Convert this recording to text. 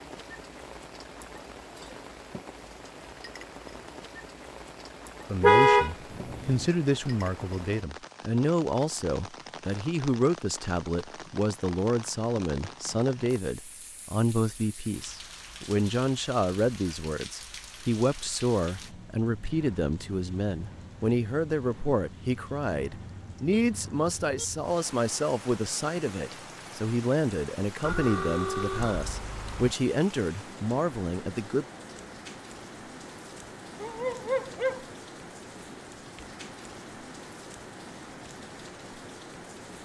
From the ocean, consider this remarkable datum. And know also that he who wrote this tablet was the Lord Solomon, son of David. On both be peace. When Janshah read these words, he wept sore and repeated them to his men. When he heard their report, he cried, "Needs must I solace myself with the sight of it." So he landed and accompanied them to the palace, which he entered, marveling at the good.